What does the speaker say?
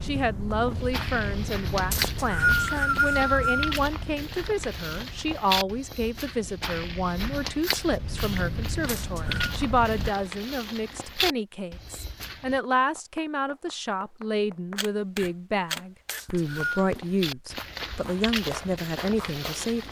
She had lovely ferns and wax plants, and whenever anyone came to visit her, she always gave the visitor 1 or 2 slips from her conservatory. She bought a dozen of mixed penny cakes, and at last came out of the shop laden with a big bag. Whom were bright youths, but the youngest never had anything to say for